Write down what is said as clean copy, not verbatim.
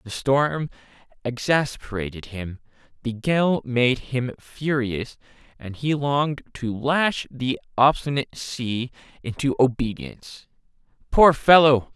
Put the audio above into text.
The storm exasperated him. The gale made him furious, and he longed to lash the obstinate sea into obedience. "Poor fellow!"